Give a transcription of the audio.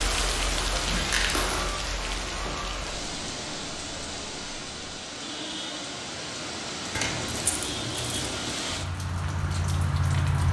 (no speech)